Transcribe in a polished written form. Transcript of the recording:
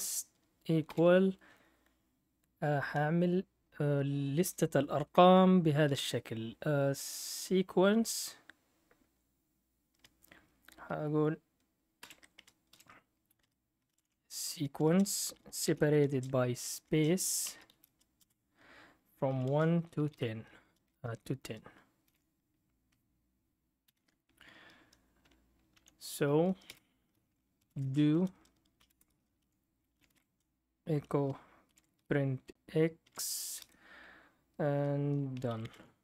equal هعمل لستة الأرقام بهذا الشكل. sequence هقول sequence separated by space from 1 to 10 to 10. So do echo print x and done.